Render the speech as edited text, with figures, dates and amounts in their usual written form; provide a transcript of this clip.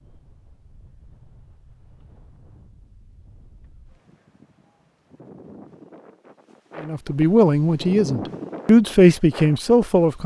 Enough to be willing, which he isn't. Jude's face became so full of